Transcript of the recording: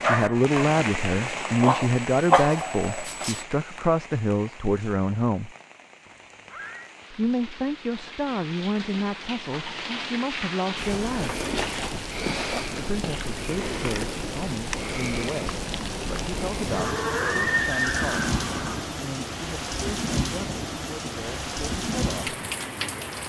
She had a little lad with her, and when she had got her bag full, she struck across the hills toward her own home. You may thank your stars you weren't in that tussle, else you must have lost your life. The princess was so scared she almost screamed away, but she felt about it, first found the car, and she had scarcely done it before the bear pulled his head off.